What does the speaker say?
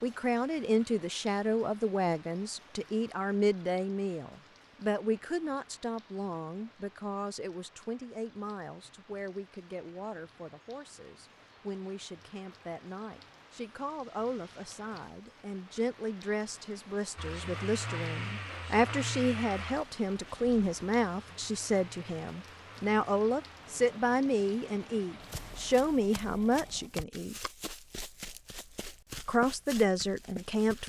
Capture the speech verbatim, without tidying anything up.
We crowded into the shadow of the wagons to eat our midday meal, but we could not stop long because it was twenty-eight miles to where we could get water for the horses when we should camp that night. She called Olaf aside and gently dressed his blisters with Listerine. After she had helped him to clean his mouth, she said to him, "Now, Olaf, sit by me and eat. Show me how much you can eat." Crossed the desert and camped